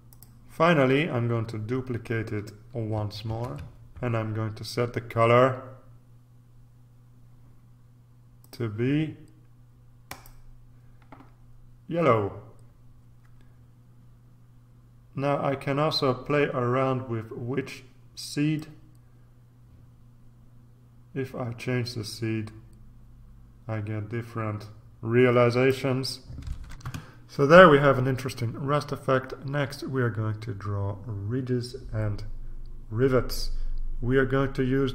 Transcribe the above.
Finally, I'm going to duplicate it once more, and I'm going to set the color to be yellow. Now I can also play around with which seed. If I change the seed, I get different realizations. So there we have an interesting rust effect. Next we are going to draw ridges and rivets. We are going to use